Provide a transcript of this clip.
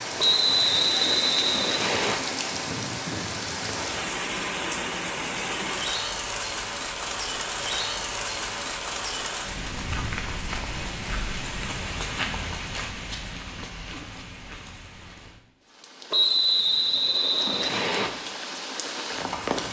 (no speech)